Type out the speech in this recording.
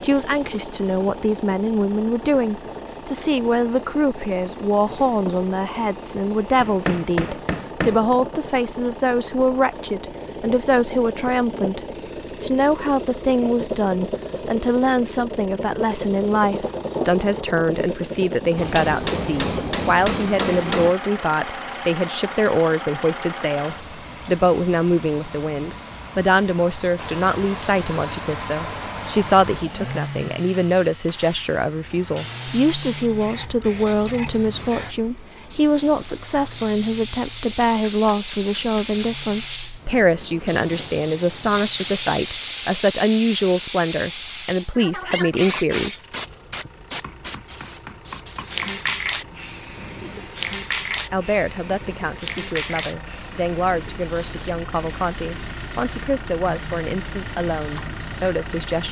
She was anxious to know what these men and women were doing, to see whether the croupiers wore horns on their heads and were devils indeed, to behold the faces of those who were wretched and of those who were triumphant, to know how the thing was done, and to learn something of that lesson in life. Dantès turned and perceived that they had got out to sea. While he had been absorbed in thought, they had shipped their oars and hoisted sail. The boat was now moving with the wind. Madame de Morcerf did not lose sight of Monte Cristo. She saw that he took nothing, and even noticed his gesture of refusal. Used as he was to the world and to misfortune, he was not successful in his attempt to bear his loss with a show of indifference. Paris, you can understand, is astonished at the sight of such unusual splendor, and the police have made inquiries. Albert had left the Count to speak to his mother, Danglars to converse with young Cavalcanti. Monte Cristo was for an instant alone. Notice his gesture